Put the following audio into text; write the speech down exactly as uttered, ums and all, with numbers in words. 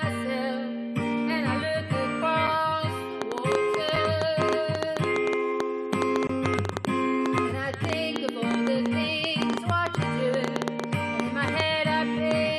(no speech)